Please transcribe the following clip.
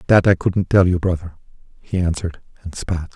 "That I couldn't tell you, brother," he answered and spat.